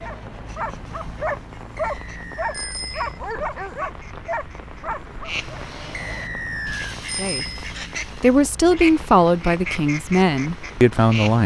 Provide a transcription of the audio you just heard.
They were still being followed by the king's men. He had found the lion.